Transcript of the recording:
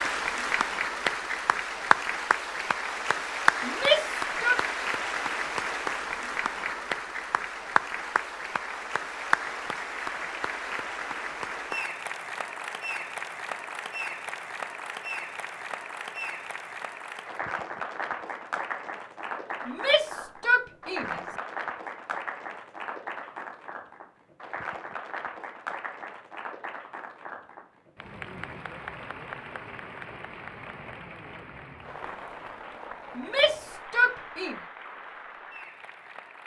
Mr. Penis.